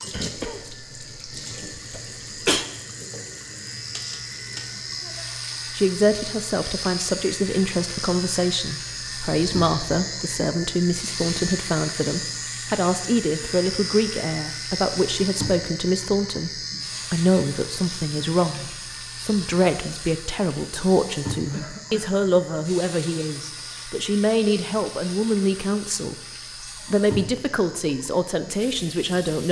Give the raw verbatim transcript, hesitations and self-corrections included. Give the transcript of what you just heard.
She exerted herself to find subjects of interest for conversation, praised Martha, the servant whom Missus Thornton had found for them, had asked Edith for a little Greek air about which she had spoken to Miss Thornton. "I know that something is wrong. Some dread must be a terrible torture to her. He is her lover, whoever he is, but she may need help and womanly counsel. There may be difficulties or temptations which I don't know.